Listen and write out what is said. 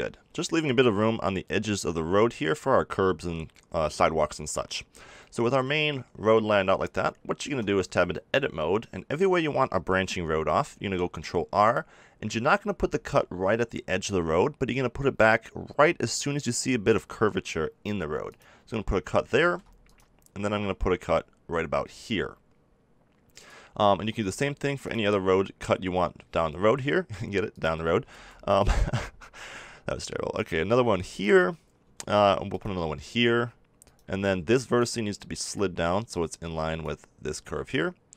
good. Just leaving a bit of room on the edges of the road here for our curbs and sidewalks and such. So with our main road laid out like that, what you're going to do is tab into edit mode, and everywhere you want a branching road off, you're going to go Control R, and you're not going to put the cut right at the edge of the road, but you're going to put it back right as soon as you see a bit of curvature in the road. So I'm going to put a cut there, and then I'm going to put a cut right about here. And you can do the same thing for any other road cut you want down the road here. Get it? Down the road. That was terrible. Okay, another one here. We'll put another one here. And then this vertex needs to be slid down so it's in line with this curve here.